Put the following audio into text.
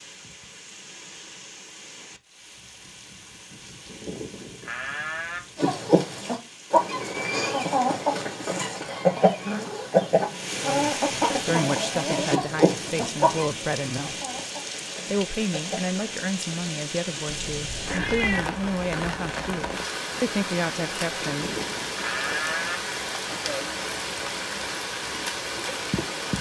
During which Stuffy tried to hide his face in a bowl of bread and milk. They will pay me, and I'd like to earn some money as the other boys do, including the only way I know how to do it. They think we ought to accept them.